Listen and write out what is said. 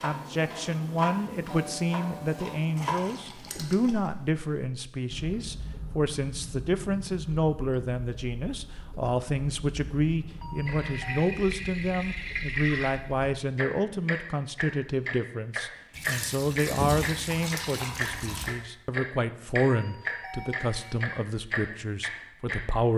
Objection 1, it would seem that the angels do not differ in species, for since the difference is nobler than the genus, all things which agree in what is noblest in them agree likewise in their ultimate constitutive difference, and so they are the same according to species. Ever quite foreign to the custom of the Scriptures, for the power